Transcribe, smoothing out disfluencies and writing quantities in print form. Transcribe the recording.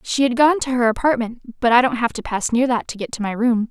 She had gone to her apartment, but I don't have to pass near that to get to my room.